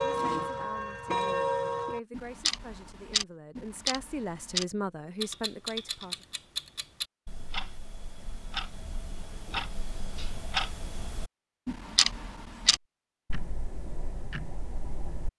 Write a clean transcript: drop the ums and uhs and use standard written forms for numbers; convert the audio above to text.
Gave the greatest pleasure to the invalid, and scarcely less to his mother, who spent the greater part of